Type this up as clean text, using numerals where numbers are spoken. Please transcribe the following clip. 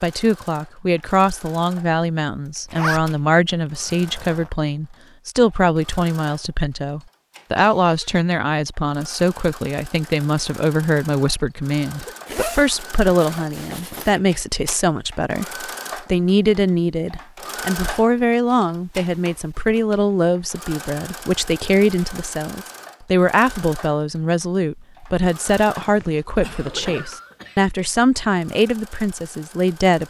By 2 o'clock, we had crossed the Long Valley Mountains and were on the margin of a sage-covered plain, still probably 20 miles to Pinto. The outlaws turned their eyes upon us so quickly I think they must have overheard my whispered command. But first put a little honey in. That makes it taste so much better. They kneaded and kneaded, and before very long they had made some pretty little loaves of bee bread, which they carried into the cells. They were affable fellows and resolute, but had set out hardly equipped for the chase. And after some time 8 of the princesses lay dead